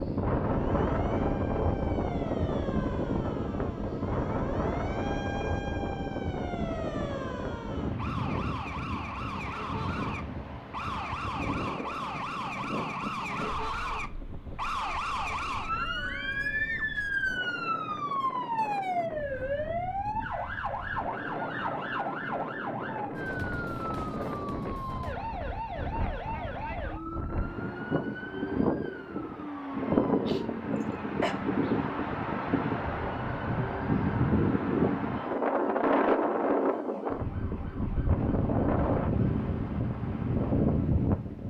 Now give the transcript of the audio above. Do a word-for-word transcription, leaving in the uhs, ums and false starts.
(no speech)